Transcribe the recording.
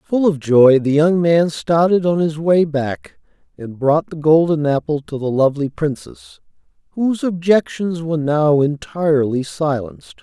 Full of joy, the young man started on his way back and brought the golden apple to the lovely princess, whose objections were now entirely silenced.